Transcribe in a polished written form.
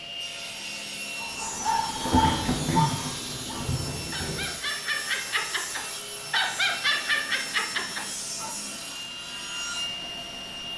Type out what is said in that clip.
(no speech)